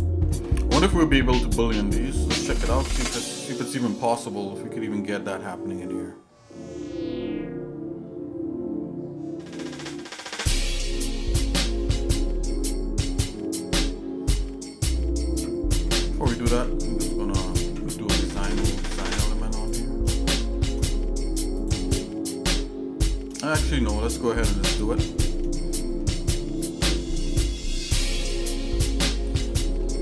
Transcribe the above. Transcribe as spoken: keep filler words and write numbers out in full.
I wonder if we'll be able to bullion these. Let's check it out, see if it's, see if it's even possible, if we could even get that happening in here. Before we do that, I'm just gonna do a design, design element on here. Actually, no, let's go ahead and just do it.